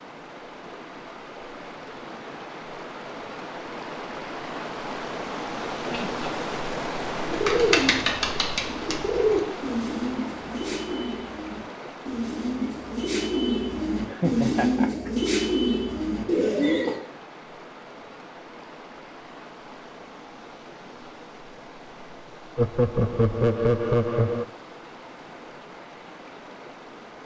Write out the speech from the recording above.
(no speech)